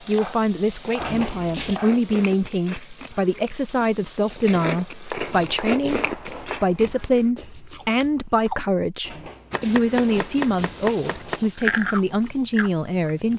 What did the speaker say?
you will find that this great empire can only be maintained by the exercise of self-denial, by training, by discipline, and by courage. When he was only a few months old, he was taken from the uncongenial air of India